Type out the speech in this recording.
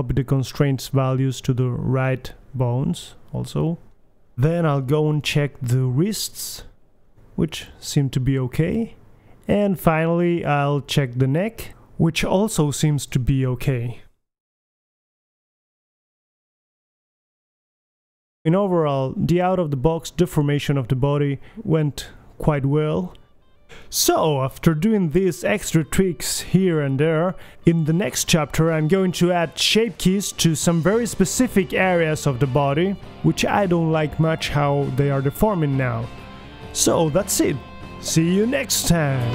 Copy the constraints values to the right bones also. Then I'll go and check the wrists, which seem to be okay. And finally, I'll check the neck, which also seems to be okay. In overall, the out-of-the-box deformation of the body went quite well. So, after doing these extra tweaks here and there, in the next chapter I'm going to add shape keys to some very specific areas of the body, which I don't like much how they are deforming now. So that's it. See you next time!